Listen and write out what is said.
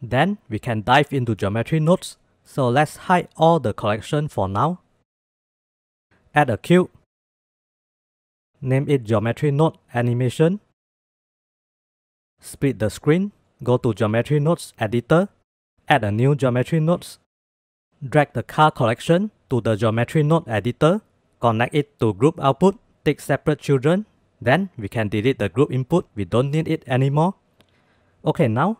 Then we can dive into geometry nodes, so let's hide all the collection for now. Add a cube. Name it geometry node animation. Split the screen, go to geometry nodes editor, add a new geometry nodes. Drag the car collection to the geometry node editor, connect it to group output, take separate children, then we can delete the group input, we don't need it anymore. Okay, now